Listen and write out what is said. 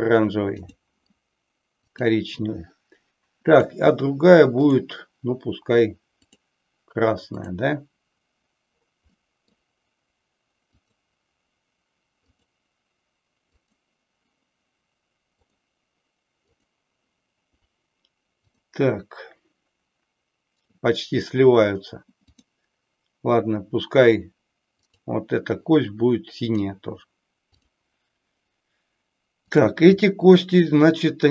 оранжевый, коричневый. Так, а другая будет, ну пускай красная, да? Так, почти сливаются. Ладно, пускай вот эта кость будет синяя тоже. Так, эти кости, значит,